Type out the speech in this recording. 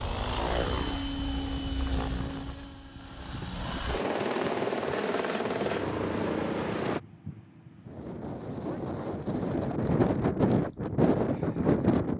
(no speech)